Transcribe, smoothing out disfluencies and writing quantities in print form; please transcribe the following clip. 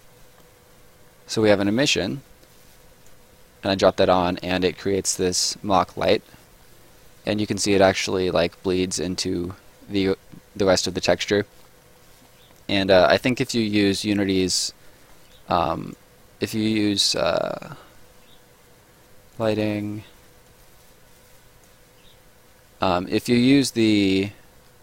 So we have an emission, and I drop that on, and it creates this mock light, and you can see it actually like bleeds into the rest of the texture. And I think if you use Unity's, if you use lighting, if you use the